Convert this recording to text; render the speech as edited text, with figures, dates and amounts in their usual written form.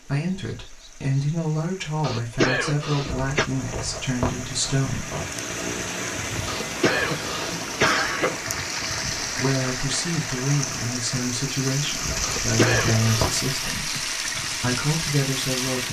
I entered, and in a large hall I found several black eunuchs turned into stone, where I perceived a lady in the same situation, that I had been his assistant. I called together several